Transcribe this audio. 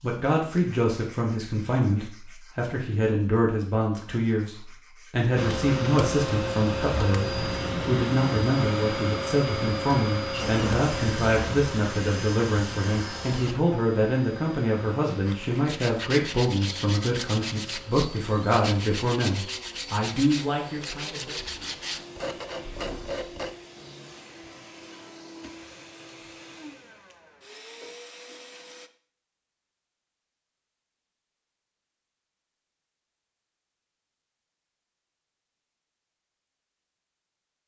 But God freed Joseph from his confinement, after he had endured his bonds 2 years, and had received no assistance from the cupbearer, who did not remember what he had said to him formerly; and God contrived this method of deliverance for him, and he told her that in the company of her husband she might have great boldness from a good conscience, both before God and before men. I do like your kind of